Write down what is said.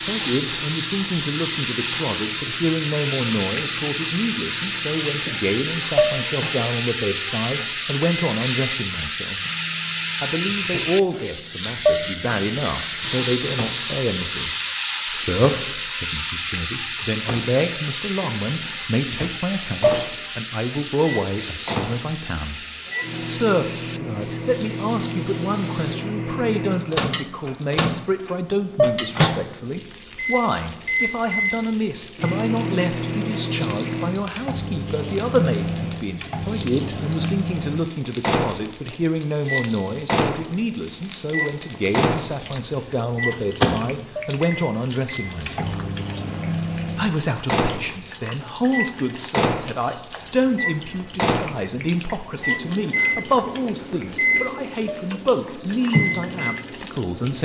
Thank you. When you're thinking to look into the closet, but hearing no more noise, thought it needless, and so went again and sat myself down on the bedside, and went on undressing myself. I believe they all guessed the matter to be bad enough, though they dare not say anything. Sir, said Mrs. Jervis, then I beg Mr. Longman may take my accounts, and I will go away as soon as I can. Sir, said I, let me ask you but one question, and pray don't let me be called names for it, for I don't mean disrespectfully. Why, if I have done amiss, am I not left to be discharged by your housekeeper as the other maids have been? I did, and was thinking to look into the closet, but hearing no more noise, thought it needless, and so went again and sat myself down on the bedside, and went on undressing myself. I was out of patience then. Hold, good sir, said I, don't impute disguise and hypocrisy to me, above all things, for I hate them both, mean as I am, pickles and